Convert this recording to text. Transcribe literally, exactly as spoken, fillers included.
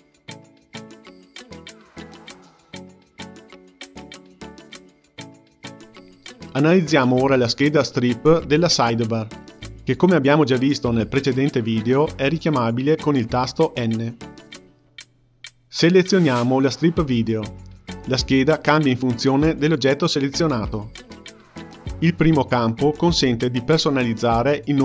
Analizziamo ora la scheda strip della sidebar, che come abbiamo già visto nel precedente video è richiamabile con il tasto N. Selezioniamo la strip video. La scheda cambia in funzione dell'oggetto selezionato. Il primo campo consente di personalizzare il